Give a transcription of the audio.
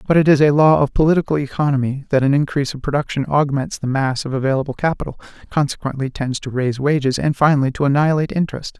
But it is a law of political economy that an increase of production augments the mass of available capital, consequently tends to raise wages, and finally to annihilate interest.